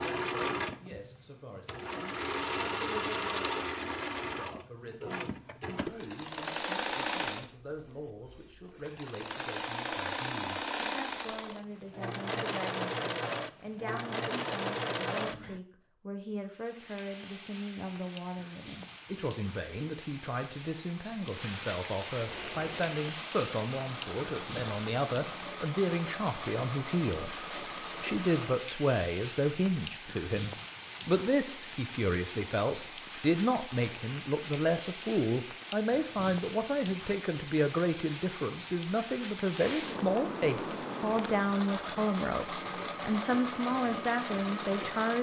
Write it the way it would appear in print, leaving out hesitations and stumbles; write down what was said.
Yes, so far it's concerned. Regard for rhythm, impose and respect the terms of those laws which should regulate the doping regimes. That's why when we determined to graduate and down the hillside at Wolf Creek, where he had first heard the singing of the water lily. It was in vain that he tried to disentangle himself of her by standing first on one foot, then on the other, and veering sharply on his heel. She did but sway as though hinged to him. But this, he furiously felt, did not make him look the less a fool. I may find that what I had taken to be a great indifference is nothing but a very small ache. Hauled down with column ropes, and some smaller saplings they charged